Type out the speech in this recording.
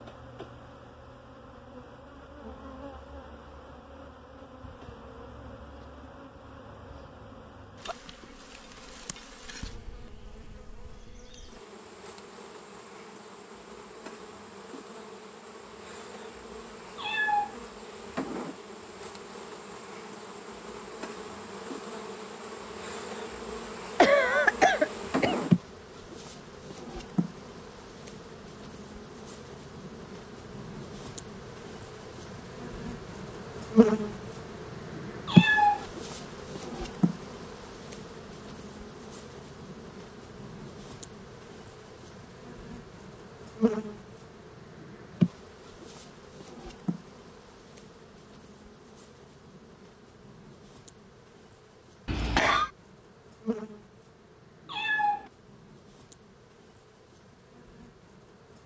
(no speech)